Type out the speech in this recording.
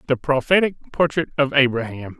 The prophetic portrait of Abraham.